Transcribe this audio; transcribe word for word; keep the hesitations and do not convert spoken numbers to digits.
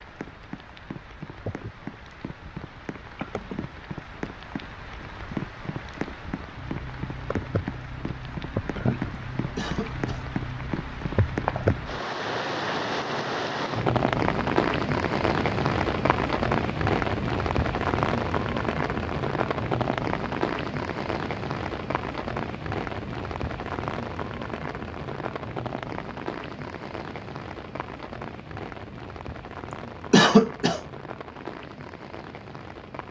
(no speech)